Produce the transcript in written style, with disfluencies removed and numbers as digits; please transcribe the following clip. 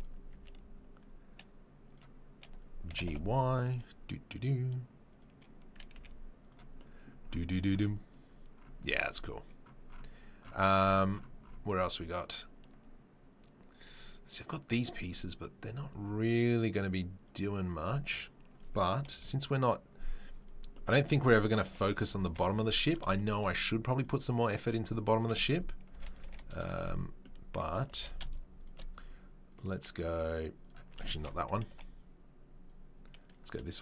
GY. Yeah, that's cool. What else we got? See, I've got these pieces, but they're not really going to be doing much. But since we're not, I don't think we're ever going to focus on the bottom of the ship. I know I should probably put some more effort into the bottom of the ship. But let's go, actually not that one. Let's go this